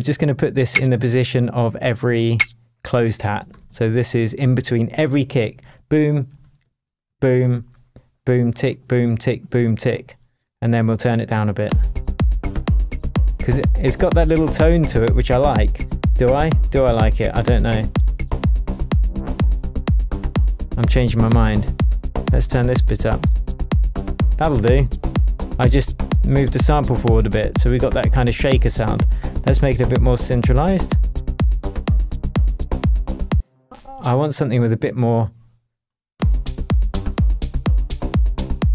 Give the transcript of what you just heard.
Just going to put this in the position of every closed hat. So this is in between every kick. Boom, boom, boom, tick, boom, tick, boom, tick. And then we'll turn it down a bit. Because it's got that little tone to it, which I like. Do I? Do I like it? I don't know. I'm changing my mind. Let's turn this bit up. That'll do. I just moved the sample forward a bit, so we got that kind of shaker sound. Let's make it a bit more centralized. I want something with a bit more